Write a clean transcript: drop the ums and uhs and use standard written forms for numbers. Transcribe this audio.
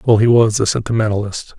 Well, he was a sentimentalist.